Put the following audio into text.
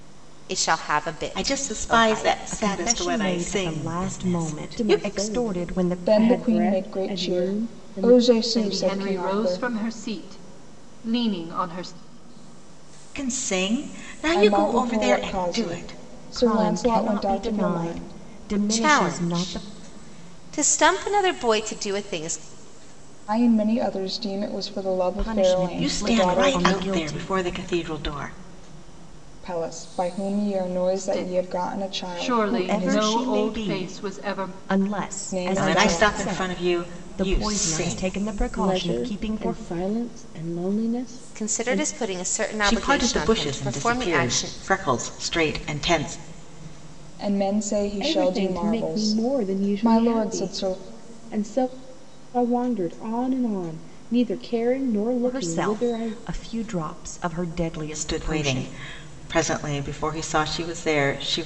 it shall have a bit. I just despise that sadness when I sing. The last moment, you extorted when the then the queen made great cheer. O Jesu, said Henry rose from her seat, leaning on her. Can sing. Now you go over there and do it. Sir Lancelot went out to deny. Challenge. To stump another boy to do a thing is. I and many others deem it was for the love of fair land. You stand right out there before the cathedral door. Pallas, by whom ye are noised that ye have gotten a child. Surely no old face was ever. Unless, as when I stop in front of you, the poisoner has taken the precaution of keeping for silence and loneliness. Considered as putting a certain obligation on him to perform the action. Freckles, straight and tense. And men say he shall do marvels. More than usually my lord, said Sir. And so I wandered on and on, neither caring nor looking herself. A few drops of her deadliest stood waiting. Presently, before he saw she was there, she